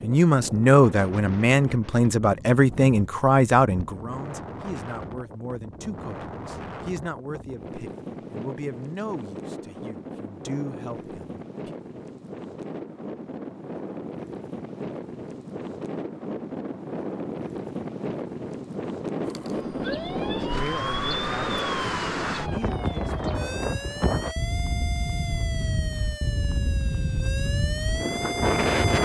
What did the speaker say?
And you must know that when a man complains about everything and cries out and groans, he is not worth more than 2 coconuts. He is not worthy of pity, and will be of no use to you if you do help him.